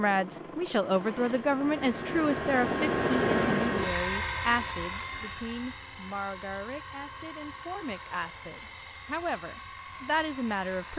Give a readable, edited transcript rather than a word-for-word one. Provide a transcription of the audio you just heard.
Comrades, we shall overthrow the government as true as there are 15 intermediary acids between margaric acid and formic acid. However, that is a matter of